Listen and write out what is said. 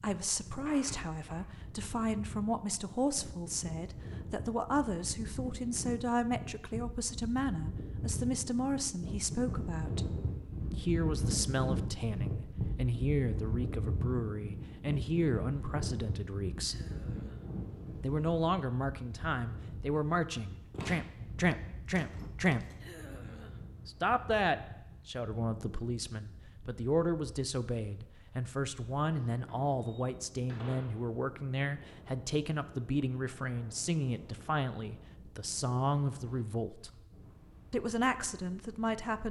I was surprised, however, to find from what Mr. Horsfall said that there were others who thought in so diametrically opposite a manner as the Mr. Morrison he spoke about. Here was the smell of tanning, and here the reek of a brewery, and here unprecedented reeks. They were no longer marking time, they were marching. Tramp, tramp, tramp, tramp. "Stop that!" shouted one of the policemen, but the order was disobeyed, and first one and then all the white-stained men who were working there had taken up the beating refrain, singing it defiantly, the song of the revolt. It was an accident that might happen